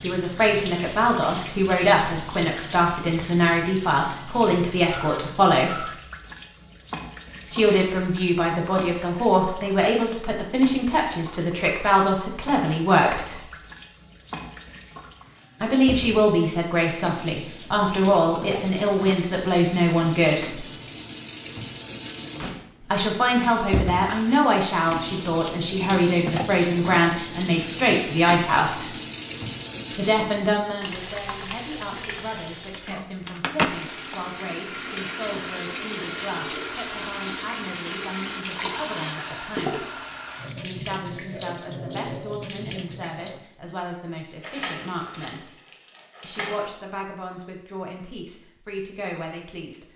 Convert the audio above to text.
He was afraid to look at Baldos, who rode up as Quinnox started into the narrow defile, calling to the escort to follow. Shielded from view by the body of the horse, they were able to put the finishing touches to the trick Baldos had cleverly worked. "I believe she will be," said Grace softly. "After all, it's an ill wind that blows no one good." "I shall find help over there, I know I shall," she thought as she hurried over the frozen ground and made straight for the ice house. The deaf and dumb man was bearing heavy Arctic rudders which kept him from slipping, while Grace, whose soul for a speedy blush, kept her arm admirably by means of the other arms at home. He established himself as the best swordsman in the service, as well as the most efficient marksman. She watched the vagabonds withdraw in peace, free to go where they pleased,